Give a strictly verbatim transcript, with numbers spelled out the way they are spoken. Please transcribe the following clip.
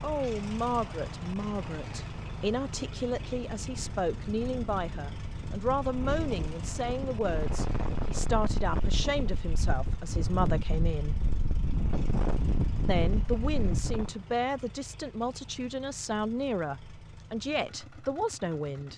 Oh, Margaret, Margaret, inarticulately as he spoke, kneeling by her, and rather moaning than saying the words, he started up, ashamed of himself, as his mother came in. Then the wind seemed to bear the distant multitudinous sound nearer, and yet there was no wind.